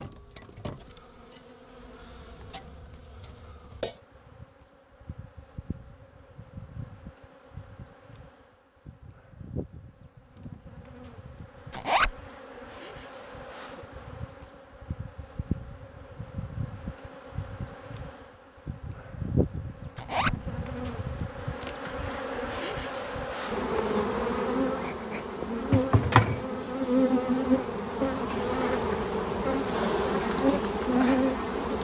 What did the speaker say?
(no speech)